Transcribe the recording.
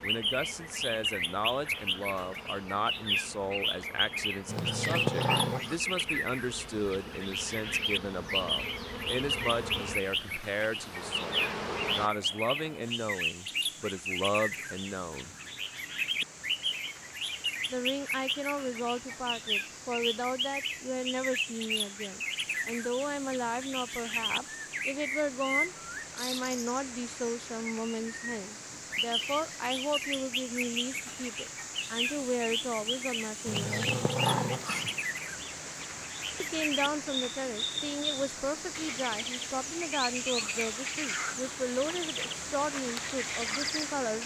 When Augustine says that knowledge and love are not in the soul as accidents of the subject, this must be understood in the sense given above, inasmuch as they are compared to the soul, not as loving and knowing, but as loved and known. The ring I cannot resolve to part with, for without that you have never seen me again. And though I am alive now perhaps, if it were gone, I might not be so some moments hence. Therefore, I hope you will give me leave to keep it, and to wear it always on my finger. He came down from the terrace. Seeing it was perfectly dry, he stopped in the garden to observe the trees, which were loaded with extraordinary fruit of different colors